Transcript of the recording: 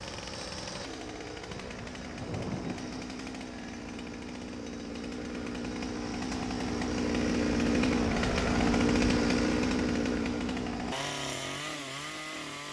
(no speech)